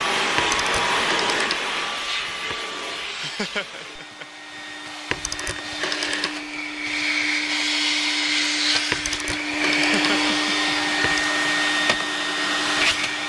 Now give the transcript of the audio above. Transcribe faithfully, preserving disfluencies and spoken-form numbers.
(no speech)